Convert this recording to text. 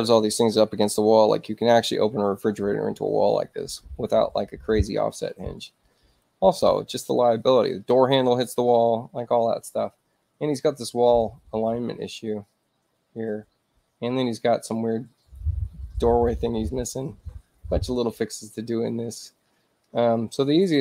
all these things up against the wall, like you can actually open a refrigerator into a wall like this without like a crazy offset hinge. Also, just the liability. The door handle hits the wall, like all that stuff. And he's got this wall alignment issue here. And then he's got some weird doorway thing he's missing. A bunch of little fixes to do in this. So the easiest